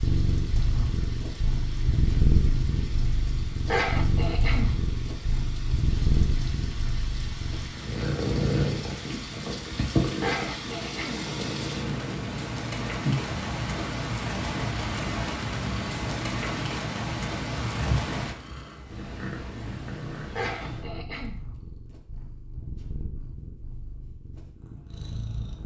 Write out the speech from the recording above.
(no speech)